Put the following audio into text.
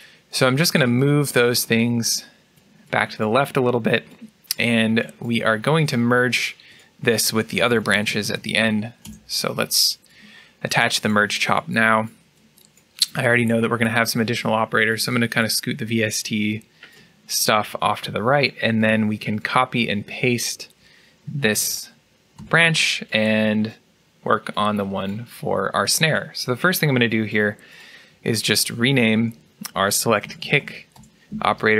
So I'm just going to move those things back to the left a little bit, and we are going to merge this with the other branches at the end. So let's attach the merge chop now. I already know that we're going to have some additional operators, so I'm going to kind of scoot the VST stuff off to the right, and then we can copy and paste this branch and work on the one for our snare. So the first thing I'm going to do here is just rename our select kick operator